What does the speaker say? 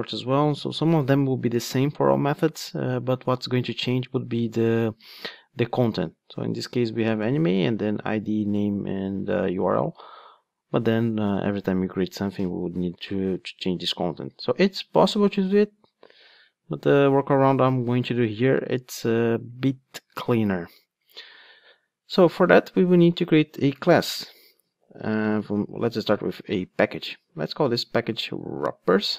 as well. So some of them will be the same for all methods, but what's going to change would be the content. So in this case we have anime and then ID, name, and URL. But then every time we create something, we would need to change this content. So it's possible to do it, but the workaround I'm going to do here, it's a bit cleaner. So for that, we will need to create a class. Let's start with a package. Let's call this package wrappers.